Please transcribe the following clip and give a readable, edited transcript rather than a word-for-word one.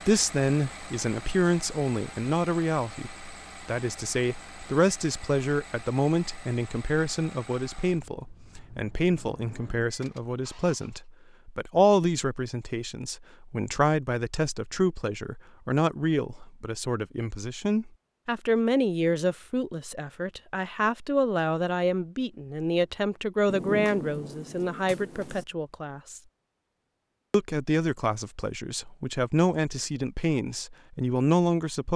This, then, is an appearance only, and not a reality. That is to say, the rest is pleasure at the moment and in comparison of what is painful, and painful in comparison of what is pleasant. But all these representations, when tried by the test of true pleasure, are not real, but a sort of imposition. After many years of fruitless effort, I have to allow that I am beaten in the attempt to grow the grand roses in the hybrid perpetual class. Look at the other class of pleasures, which have no antecedent pains, and you will no longer suppose